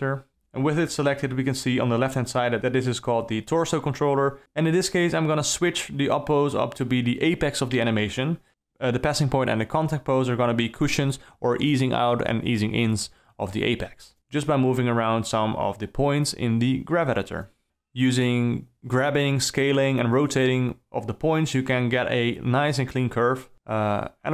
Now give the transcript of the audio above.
And with it selected, we can see on the left hand side that this is called the torso controller. And in this case, I'm going to switch the up pose up to be the apex of the animation. The passing point and the contact pose are going to be cushions or easing out and easing ins of the apex, just by moving around some of the points in the graph editor. Using grabbing, scaling and rotating of the points, you can get a nice and clean curve. And